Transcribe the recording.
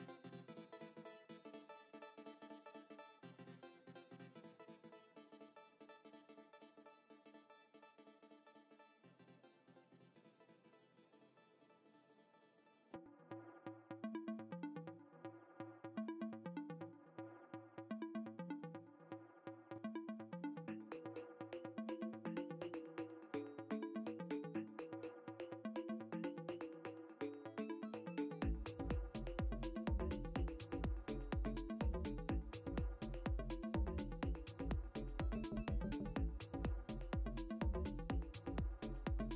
(no speech)